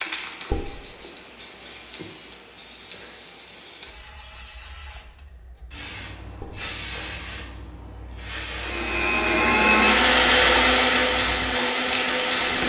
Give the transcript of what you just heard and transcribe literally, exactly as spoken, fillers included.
(no speech)